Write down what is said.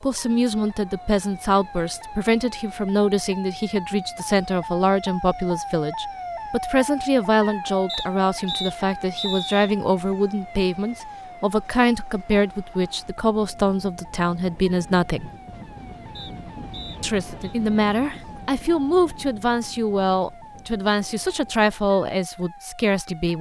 Wolf's amusement at the peasant's outburst prevented him from noticing that he had reached the center of a large and populous village. But presently a violent jolt aroused him to the fact that he was driving over wooden pavements of a kind compared with which the cobblestones of the town had been as nothing. Interested in the matter, I feel moved to advance you such a trifle as would scarcely be